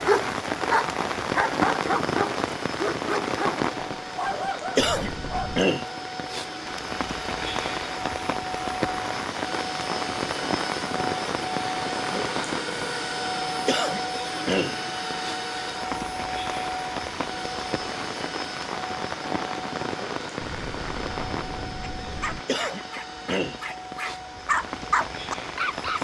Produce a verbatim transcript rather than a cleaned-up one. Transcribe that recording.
(no speech)